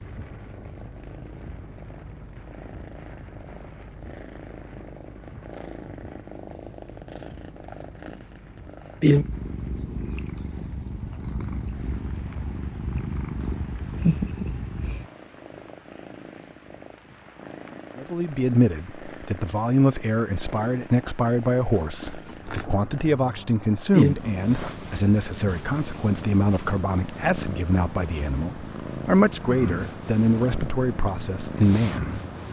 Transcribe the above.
Bien. Readily be admitted that the volume of air inspired and expired by a horse, the quantity of oxygen consumed, and, as a necessary consequence, the amount of carbonic acid given out by the animal, are much greater than in the respiratory process in man.